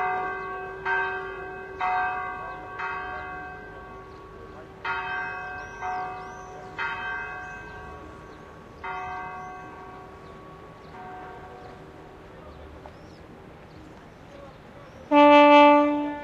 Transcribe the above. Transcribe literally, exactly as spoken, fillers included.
(no speech)